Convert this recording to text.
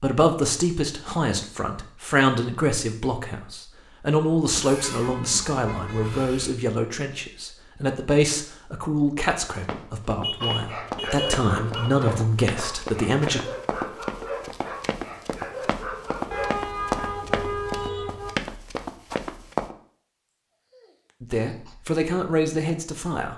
But above the steepest, highest front frowned an aggressive blockhouse, and on all the slopes and along the skyline were rows of yellow trenches, and at the base a cruel cat's cradle of barbed wire. At that time, none of them guessed that the amateur... There, for they can't raise their heads to fire.